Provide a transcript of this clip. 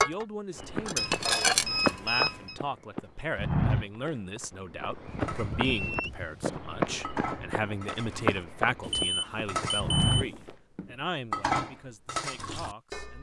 The old one is tamer. He can laugh and talk like the parrot, having learned this, no doubt, from being with the parrot so much, and having the imitative faculty in a highly developed degree. And I am glad because the snake talks, and